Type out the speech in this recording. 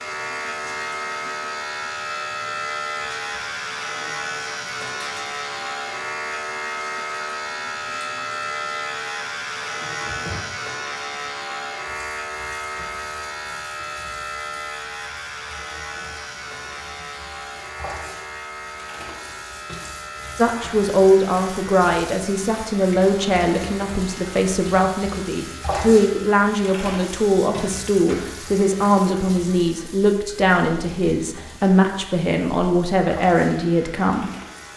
Such was old Arthur Gride as he sat in a low chair looking up into the face of Ralph Nickleby, who, lounging upon the tall office stool, with his arms upon his knees, looked down into his, a match for him on whatever errand he had come.